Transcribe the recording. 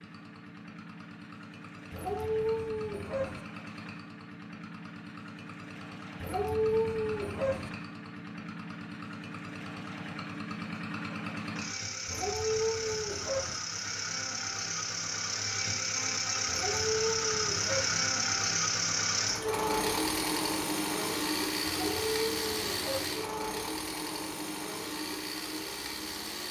(no speech)